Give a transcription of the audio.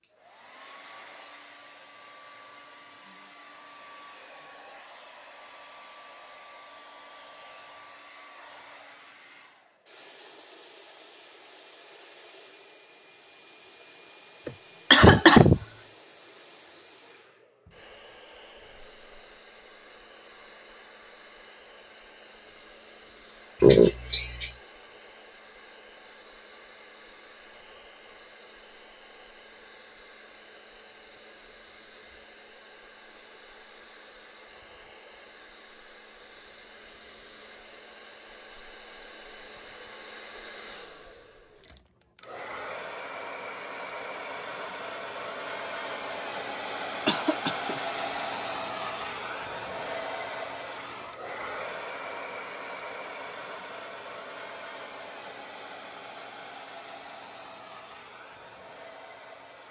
(no speech)